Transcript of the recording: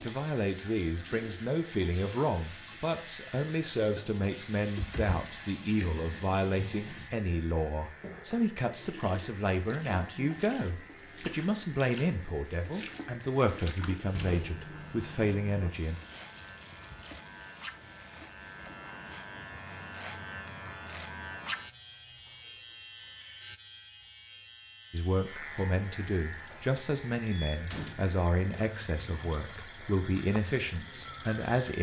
To violate these brings no feeling of wrong, but only serves to make men doubt the evil of violating any law. So he cuts the price of labour and out you go. But you mustn't blame him, poor devil, and the worker who becomes aged with failing energy and is work for men to do. Just as many men as are in excess of work will be inefficient, and as